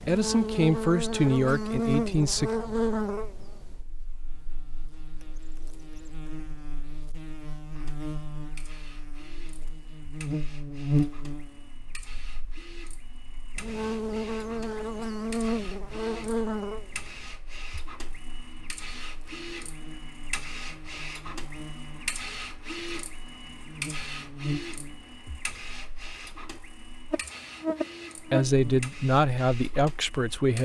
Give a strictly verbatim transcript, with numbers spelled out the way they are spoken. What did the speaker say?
Edison came first to New York in eighteen sixty. As they did not have the experts we had.